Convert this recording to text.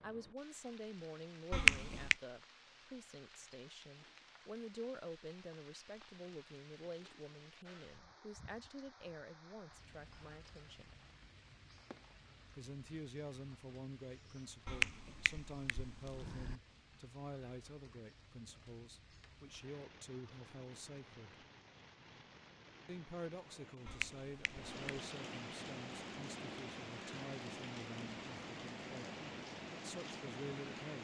I was one Sunday morning loitering at the precinct station when the door opened and a respectable-looking middle-aged woman came in, whose agitated air at once attracted my attention. His enthusiasm for one great principle sometimes impelled him to violate other great principles which he ought to have held sacred. It seemed paradoxical to say that this very circumstance constituted a tie within the rank of the good faith. Such was really the case.